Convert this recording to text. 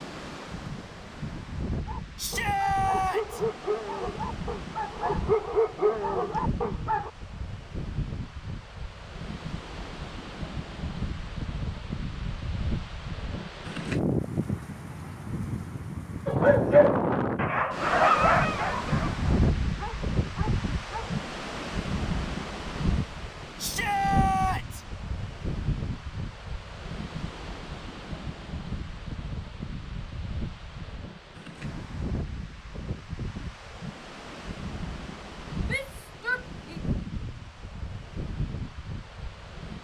(no speech)